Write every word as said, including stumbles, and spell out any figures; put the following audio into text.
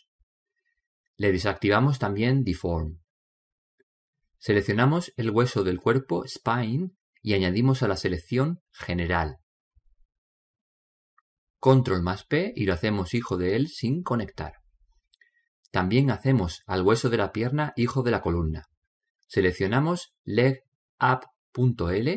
Le desactivamos también Deform. Seleccionamos el hueso del cuerpo Spine y añadimos a la selección General. Control más P y lo hacemos hijo de él sin conectar. También hacemos al hueso de la pierna hijo de la columna. Seleccionamos Leg Up.L